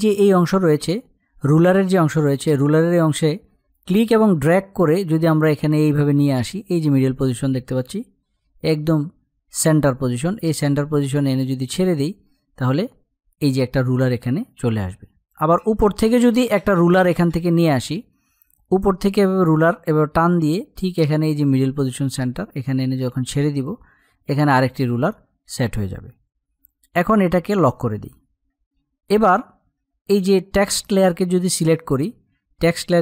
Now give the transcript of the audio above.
যে এই অংশ রয়েছে রুলারের যে অংশ রয়েছে রুলারের এই অংশে ক্লিক এবং ড্র্যাগ করে যদি আমরা এখানে এইভাবে নিয়ে আসি, এই যে মিডল পজিশন দেখতে পাচ্ছি একদম সেন্টার পজিশন, এই সেন্টার পজিশনে এনে যদি ছেড়ে দিই তাহলে এই যে একটা রুলার এখানে চলে আসবে। আবার উপর থেকে যদি একটা রুলার এখান থেকে নিয়ে আসি, উপর থেকে এভাবে রুলার এবার টান দিয়ে ঠিক এখানে এই যে মিডল পজিশন সেন্টার এখানে এনে যখন ছেড়ে দিব এখানে আরেকটি রুলার সেট হয়ে যাবে। এখন এটাকে লক করে দিই। এবার এই যে টেক্সট লেয়ারকে যদি সিলেক্ট করি, টেক্সট লেয়ার